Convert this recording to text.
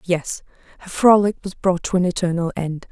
Yes, her frolic was brought to an eternal end.